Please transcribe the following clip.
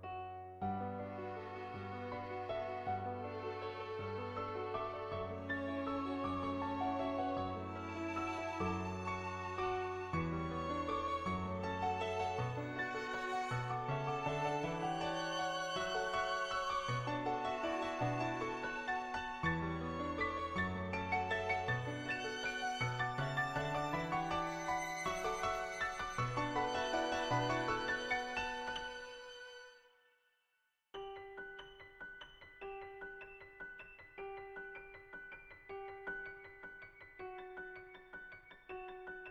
(no speech)